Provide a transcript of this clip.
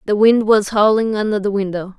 The wind was howling under the window.